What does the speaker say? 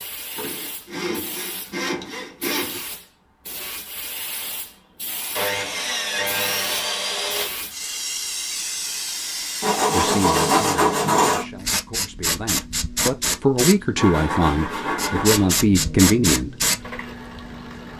Of course be a lamp, but for a week or two I find it will not be convenient.